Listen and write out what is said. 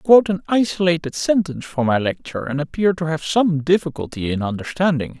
quote an isolated sentence from my lecture and appear to have some difficulty in understanding.